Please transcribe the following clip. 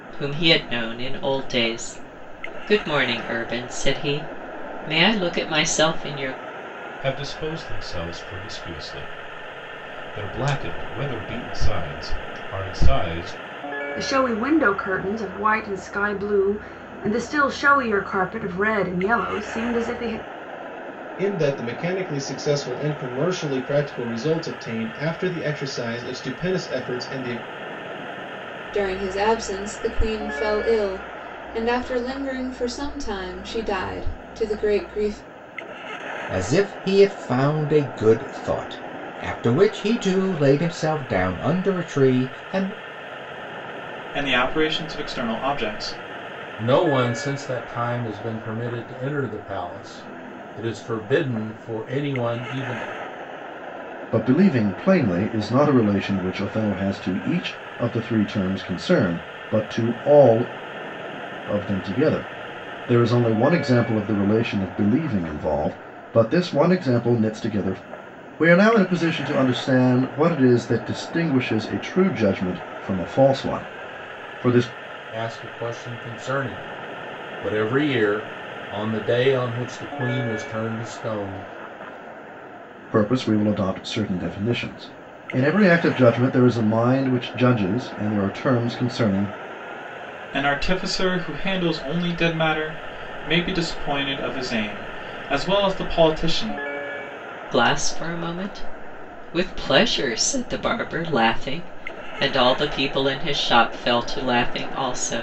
whom he had known in old days. "Good morning, Urban," said he. "May I look at myself in your—" have disposed themselves promiscuously. Their blackened, weather-beaten sides are incised. The showy window curtains of white and sky blue, and the still showier carpet of red and yellow seemed as if they had... In that the mechanically successful and commercially practical results obtained after the exercise of stupendous efforts and the... During his absence, the Queen fell ill, and after lingering for some time, she died, to the great grief. As if he had found a good thought, after which he too laid himself down under a tree and the operations of external objects. No one since that time has been permitted to enter the palace. It is forbidden for anyone even... But believing plainly is not a relation which Othello has to each of the three terms concerned, but to all of them together. There is only one example of the relation of believing involved, but this one example knits together. We are now in a position to understand what it is that distinguishes a true judgment from a false one. For this, ask a question concerning it. But every year, on the day on which the Queen was turned to stone, purpose, we will adopt certain definitions. In every act of judgment there is a mind which judges, and there are terms concerning. An artificer who handles only dead matter may be disappointed of his aim, as well as the politician. Glass for a moment? With pleasure, said the barber, laughing, and all the people in his shop fell to laughing also.